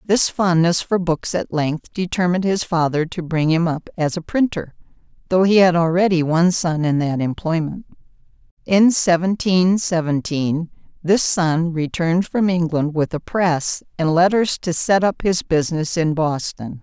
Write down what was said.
This fondness for books at length determined his father to bring him up as a printer, though he had already one son in that employment. In 1717, this son returned from England with a press and letters to set up his business in Boston.